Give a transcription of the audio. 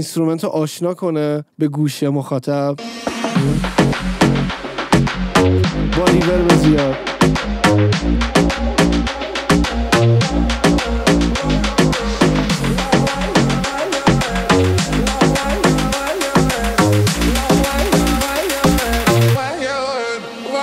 اینسترومنت رو آشنا کنه به گوش مخاطب با ریورب زیاد.